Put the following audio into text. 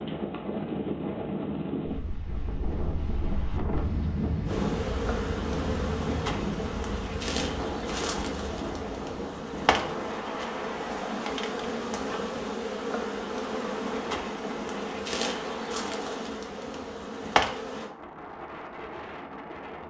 (no speech)